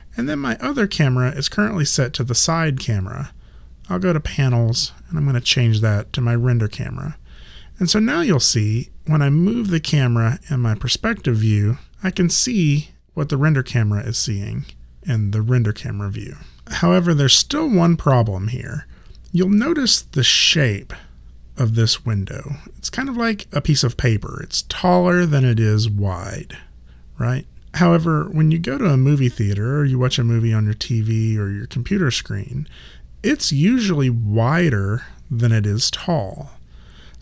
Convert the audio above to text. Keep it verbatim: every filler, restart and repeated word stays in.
And then my other camera is currently set to the side camera. I'll go to panels and I'm going to change that to my render camera. And so now you'll see when I move the camera in my perspective view, I can see what the render camera is seeing in the render camera view. However, there's still one problem here. You'll notice the shape of this window. It's kind of like a piece of paper. It's taller than it is wide, right? However, when you go to a movie theater or you watch a movie on your T V or your computer screen, it's usually wider than it is tall.